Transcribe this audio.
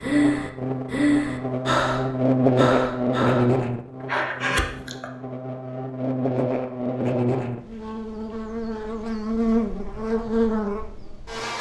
(no speech)